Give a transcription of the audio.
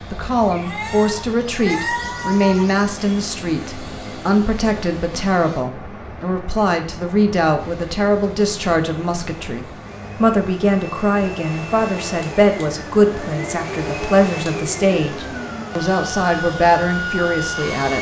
The column, forced to retreat, remained massed in the street, unprotected but terrible, and replied to the redoubt with a terrible discharge of musketry. Mother began to cry again, and Father said bed was a good place after the pleasures of the stage. Those outside were battering furiously at it.